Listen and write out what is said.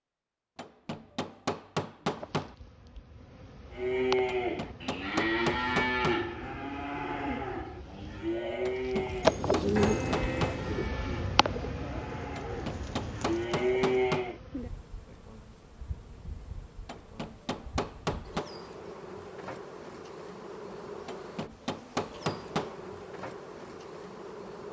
(no speech)